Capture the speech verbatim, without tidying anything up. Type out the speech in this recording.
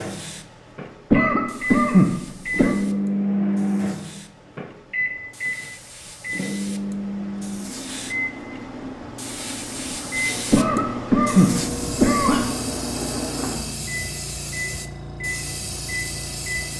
(no speech)